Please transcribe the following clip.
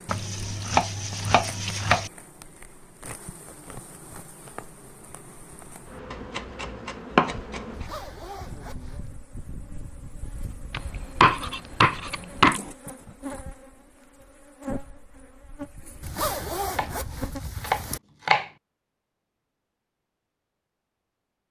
(no speech)